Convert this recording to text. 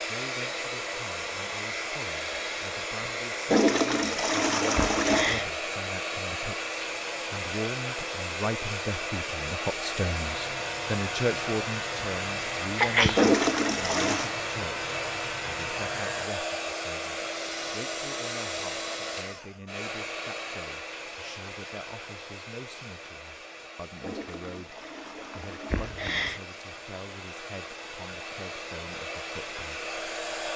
Joe went to his car in an old quarry where the brambles set in rows every morning as his brother shone out from the pits, and warmed and ripened their feet on the hot stones. Then the churchwardens turned, drew their noses, and went into church, and they set out west of the service, grateful in their hearts that they had been enabled that day to show that their office was no sinecure. Garden into the road, they had clung him so that he fell with his head upon the curbstone of the footpath.